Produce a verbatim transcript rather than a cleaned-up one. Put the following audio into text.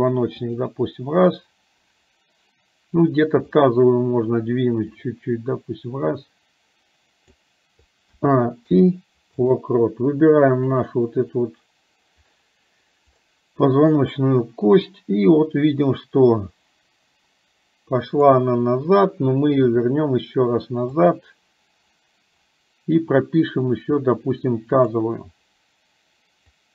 позвоночник, допустим, раз. Ну, где-то тазовую можно двинуть чуть-чуть, допустим, раз. А, и локрот. Выбираем нашу вот эту вот позвоночную кость. И вот видим, что пошла она назад, но мы ее вернем еще раз назад. И пропишем еще, допустим, тазовую.